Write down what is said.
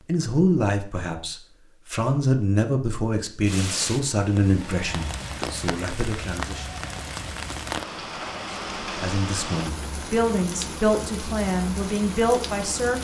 In his whole life, perhaps, Franz had never before experienced so sudden an impression, so rapid a transition, as in this moment. Buildings built to plan were being built by Sir